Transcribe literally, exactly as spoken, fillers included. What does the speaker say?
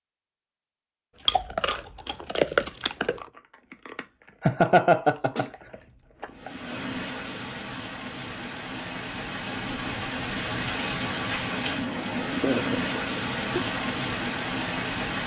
(no speech)